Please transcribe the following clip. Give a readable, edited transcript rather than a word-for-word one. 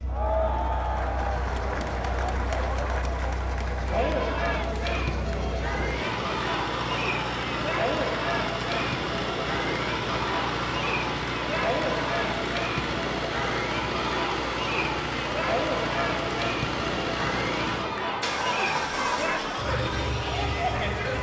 (no speech)